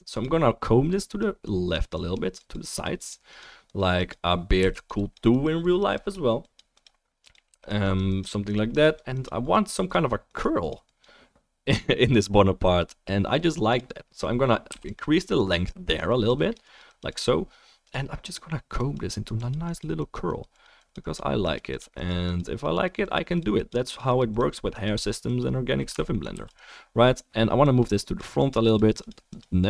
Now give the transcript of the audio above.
So I'm gonna comb this to the left a little bit, to the sides, like a beard could do in real life as well. Something like that. And I want some kind of a curl in this bottom part, and I just like that. So I'm gonna increase the length there a little bit, like so. And I'm just gonna comb this into a nice little curl, because I like it. And if I like it, I can do it. That's how it works with hair systems and organic stuff in Blender, right? And I want to move this to the front a little bit.